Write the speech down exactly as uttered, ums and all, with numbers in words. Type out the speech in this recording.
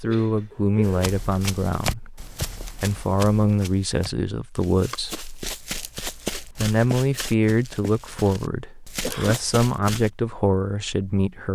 threw a gloomy light upon the ground, and far among the recesses of the woods. Then Emily feared to look forward, lest some object of horror should meet her